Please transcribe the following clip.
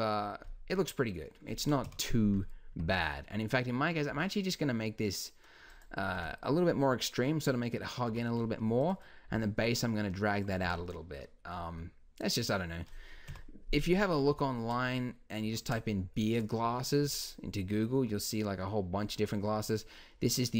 it looks pretty good. It's not too bad. And in fact, in my case, I'm actually just going to make this a little bit more extreme, so to make it hug in a little bit more, and the base I'm going to drag that out a little bit. That's just, I don't know. If you have a look online and you just type in beer glasses into Google, you'll see like a whole bunch of different glasses. This is the